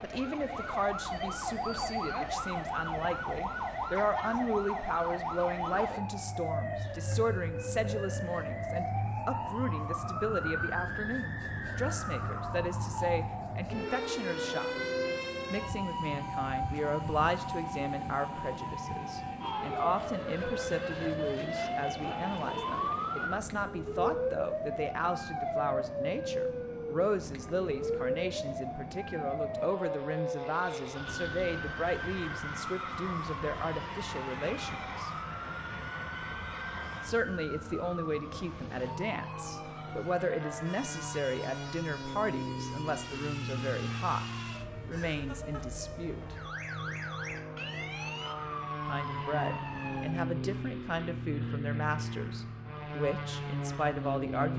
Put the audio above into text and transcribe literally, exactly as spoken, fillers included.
But even if the cards should be superseded, which seems unlikely, there are unruly powers blowing life into storms, disordering sedulous mornings, and uprooting the stability of the afternoon. Dressmakers, that is to say, and confectioners' shops. Mixing with mankind, we are obliged to examine our prejudices, and often imperceptibly lose as we analyze them. It must not be thought, though, that they ousted the flowers of nature. Roses, lilies, carnations in particular, looked over the rims of vases and surveyed the bright leaves and swift dooms of their artificial relations. Certainly it's the only way to keep them at a dance, but whether it is necessary at dinner parties, unless the rooms are very hot, remains in dispute. Kind of bread, and have a different kind of food from their masters, which, in spite of all the arguments